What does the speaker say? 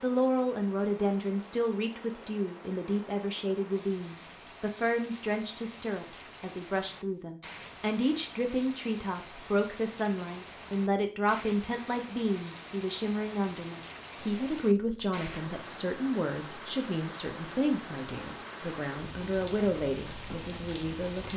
The laurel and rhododendron still reeked with dew in the deep ever-shaded ravine. The ferns drenched his stirrups as he brushed through them, and each dripping treetop broke the sunlight and let it drop in tent-like beams through the shimmering underneath. He had agreed with Jonathan that certain words should mean certain things, my dear. The ground under a widow lady, Mrs. Louisa Lecount.